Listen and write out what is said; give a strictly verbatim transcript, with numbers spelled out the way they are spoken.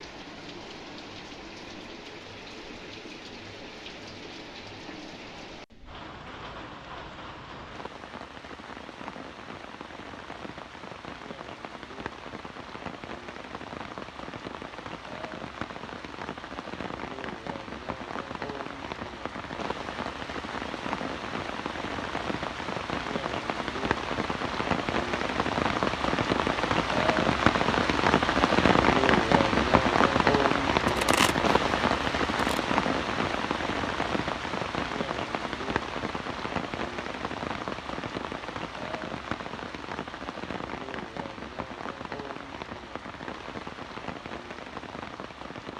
(no speech)